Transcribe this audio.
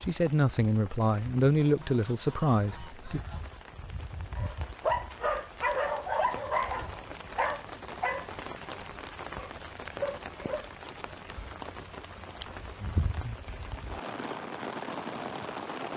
She said nothing in reply, and only looked a little surprised.